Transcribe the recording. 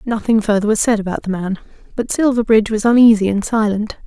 Nothing further was said about the man, but Silverbridge was uneasy and silent.